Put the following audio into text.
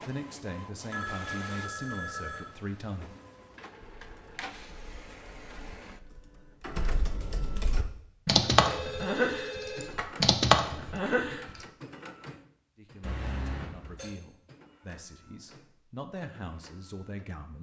The next day, the same party made a similar circuit 3 times. Particular party will not reveal their cities, not their houses or their garments,